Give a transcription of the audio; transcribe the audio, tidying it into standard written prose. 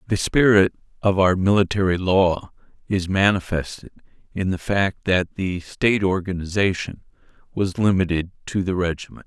The spirit of our military law is manifested in the fact that the state organization was limited to the regiment.